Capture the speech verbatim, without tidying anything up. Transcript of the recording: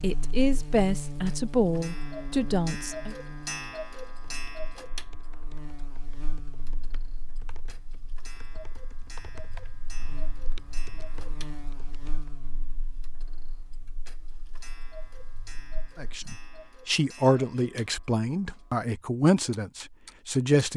It is best at a ball to dance. She ardently explained by a coincidence, suggesting